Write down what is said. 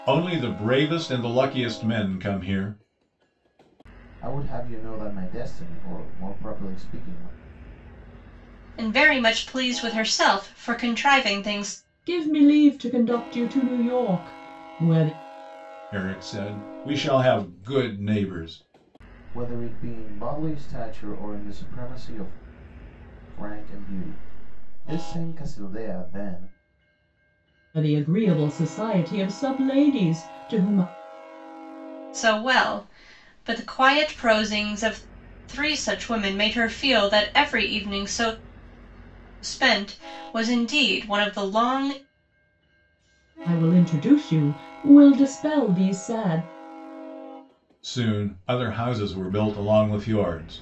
Only the bravest and the luckiest men come here. I would have you know that my destiny, or more properly speaking... And very much pleased with herself for contriving things. Give me leave to conduct you to New York, where... Eric said, we shall have good neighbors. Whether it be in bodily stature or in the supremacy of rank and beauty. This same Casildea, then... The agreeable society of sub-ladies, to whom so well, but the quiet prosings of 3 such women made her feel that every evening so spent was indeed one of the long... I will introduce you, will dispel these sad... Soon, other houses were built along the fjords.